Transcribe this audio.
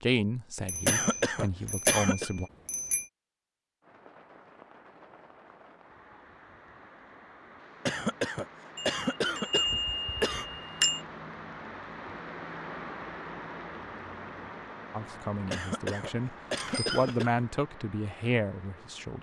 Jane, said he, and he looked almost sublime. Coming in his direction, with what the man took to be a hair over his shoulder.